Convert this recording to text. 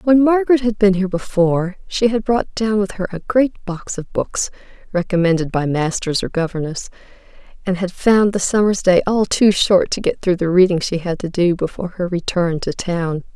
When Margaret had been here before, she had brought down with her a great box of books, recommended by masters or governess, and had found the summer's day all too short to get through the reading she had to do before her return to town.